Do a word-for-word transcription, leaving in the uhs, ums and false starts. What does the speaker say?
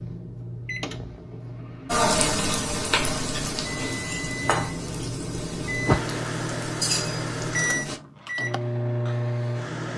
(no speech)